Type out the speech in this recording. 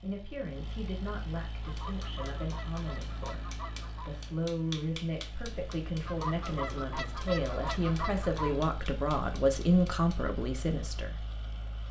In appearance he did not lack distinction of an ominous sort. The slow, rhythmic, perfectly controlled mechanism of his tail as he impressively walked abroad was incomparably sinister.